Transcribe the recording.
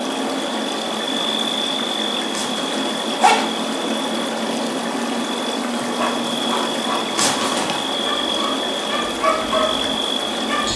(no speech)